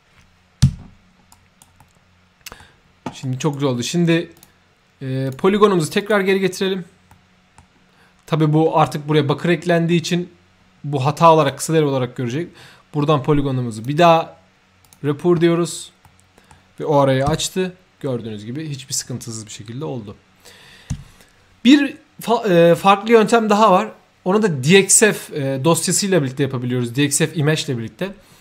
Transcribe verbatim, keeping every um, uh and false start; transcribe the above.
Şimdi çok güzel oldu. Şimdi e, poligonumuzu tekrar geri getirelim. Tabi bu artık buraya bakır eklendiği için bu hata olarak, kısa devre olarak görecek. Buradan poligonumuzu bir daha repur diyoruz. Ve o arayı açtı. Gördüğünüz gibi hiçbir sıkıntısız bir şekilde oldu. Bir fa e, farklı yöntem daha var. Onu da D X F e, dosyasıyla birlikte yapabiliyoruz. D X F image ile birlikte.